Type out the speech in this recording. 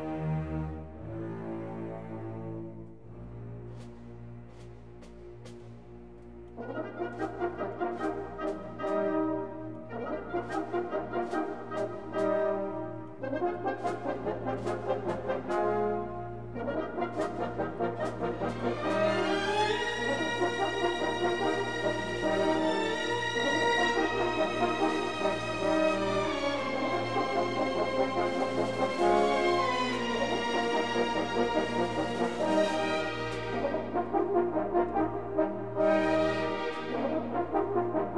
(no speech)